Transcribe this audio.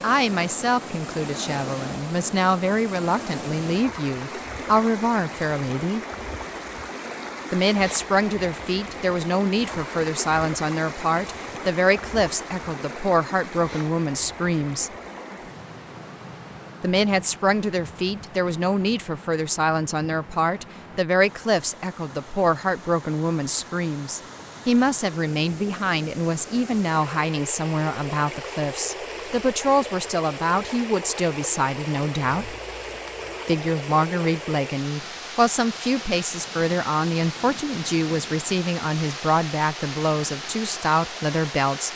I myself," concluded Chauvelin, "must now very reluctantly leave you. Au revoir, fair lady." The men had sprung to their feet. There was no need for further silence on their part. The very cliffs echoed the poor heartbroken woman's screams. The men had sprung to their feet. There was no need for further silence on their part. The very cliffs echoed the poor heartbroken woman's screams. He must have remained behind and was even now hiding somewhere about the cliffs. The patrols were still about. He would still be sighted, no doubt. Figure of Marguerite Blakeney. While some few paces further on, the unfortunate Jew was receiving on his broad back the blows of two stout leather belts